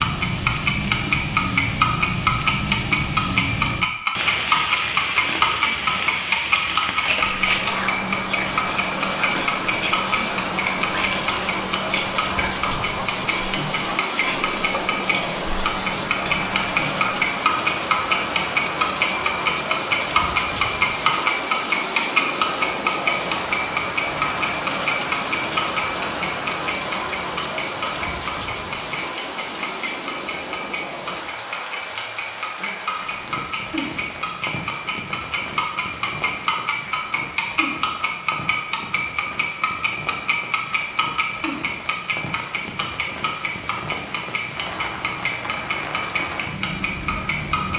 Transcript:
(no speech)